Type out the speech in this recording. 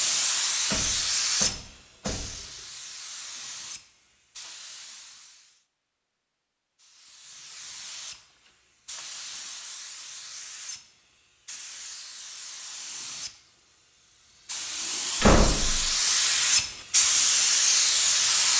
(no speech)